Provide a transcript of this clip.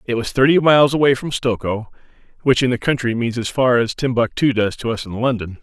It was 30 miles away from Stokoe, which in the country means as far as Timbuktu does to us in London.